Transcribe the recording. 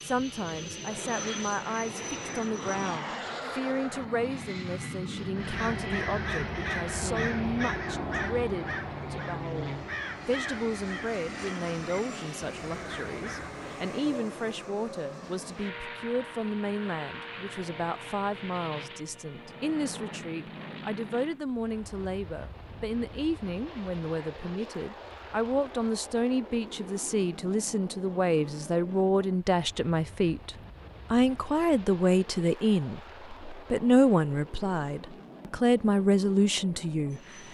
Sometimes I sat with my eyes fixed on the ground, fearing to raise them lest they should encounter the object which I so much dreaded to behold. Vegetables and bread when they indulged in such luxuries, and even fresh water was to be procured from the mainland, which was about 5 miles distant. In this retreat, I devoted the morning to labour, but in the evening, when the weather permitted, I walked on the stony beach of the sea to listen to the waves as they roared and dashed at my feet. I inquired the way to the inn, but no one replied. I declared my resolution to you,